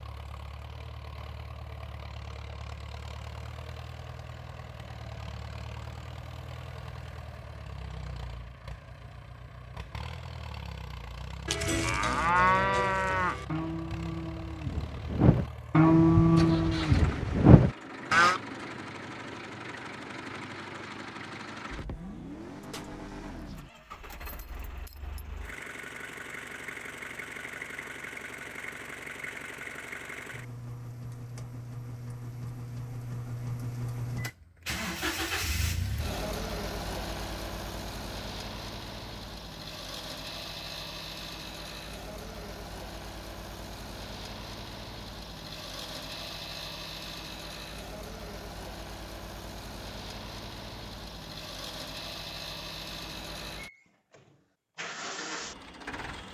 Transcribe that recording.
(no speech)